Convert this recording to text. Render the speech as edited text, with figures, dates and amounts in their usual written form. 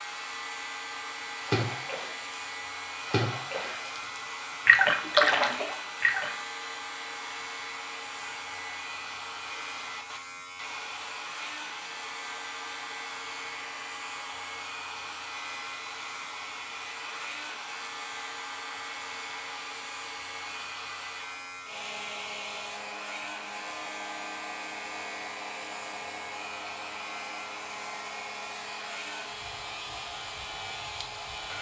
(no speech)